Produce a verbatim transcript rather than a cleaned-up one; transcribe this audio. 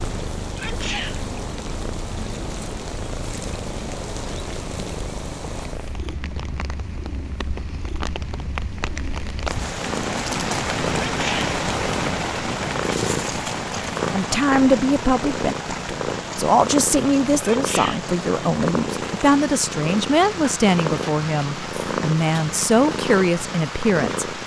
Time to be a public benefactor, so I'll just sing you this little song for your own amusement. He found that a strange man was standing before him, a man so curious in appearance